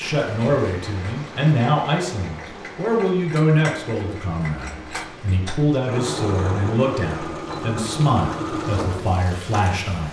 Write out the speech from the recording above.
Shut Norway to me, and now Iceland. Where will you go next, old comrade? And he pulled out his sword and looked at it, then smiled as the fire flashed on it.